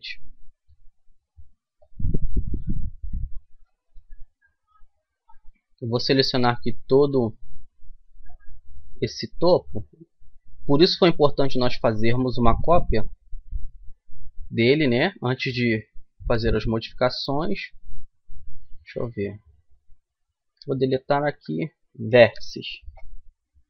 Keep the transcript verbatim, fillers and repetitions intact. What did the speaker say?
Eu vou selecionar aqui todo esse topo. Por isso foi importante nós fazermos uma cópia dele, né? Antes de fazer as modificações. Deixa eu ver. Vou deletar aqui vértices.